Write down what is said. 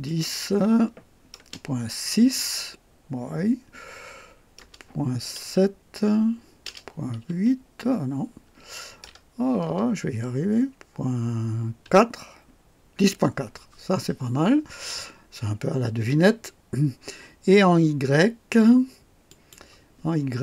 10.6, ouais. .7.8, non. Oh, je vais y arriver. .4, 10.4, ça c'est pas mal. C'est un peu à la devinette. Et en Y,